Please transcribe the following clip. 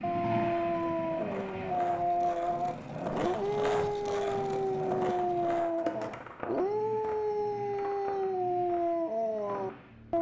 (no speech)